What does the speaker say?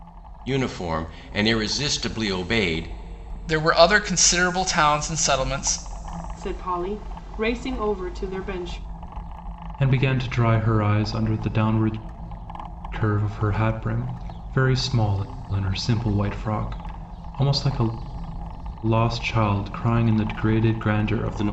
uniform, and irresistibly obeyed. There were other considerable towns and settlements, said Polly, racing over to their bench, and began to dry her eyes under the downward curve of her hat brim, very small in her simple white frock, almost like a lost child crying in the degraded grandeur of the